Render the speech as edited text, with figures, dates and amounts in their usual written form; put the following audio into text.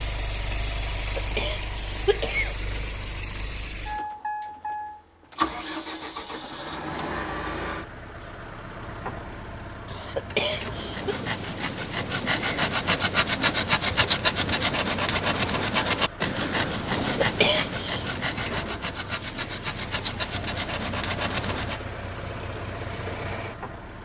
(no speech)